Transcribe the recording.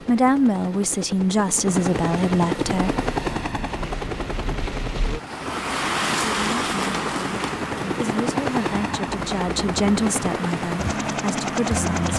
Madame Mel was sitting just as Isabelle had left her. It is little of a venture to judge her gentle stepmother as to criticize